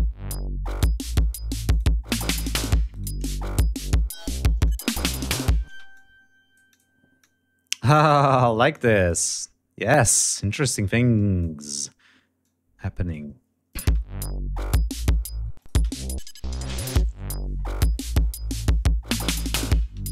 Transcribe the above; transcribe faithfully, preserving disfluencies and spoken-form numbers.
Ah, I like this. Yes, interesting things happening.